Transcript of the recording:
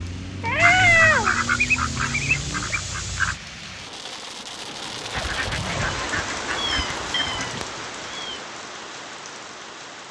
(no speech)